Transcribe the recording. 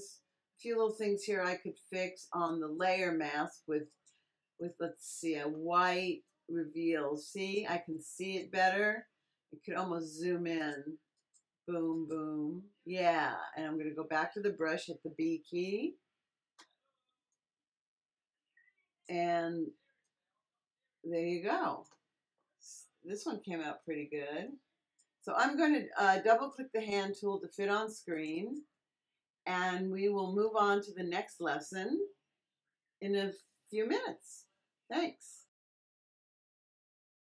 A few little things here I could fix on the layer mask with let's see, a white reveal. See, I can see it better. You could almost zoom in. Boom, boom. Yeah, and I'm going to go back to the brush, hit the B key. And there you go. This one came out pretty good. So I'm going to double click the hand tool to fit on screen. And we will move on to the next lesson in a few minutes. Thanks.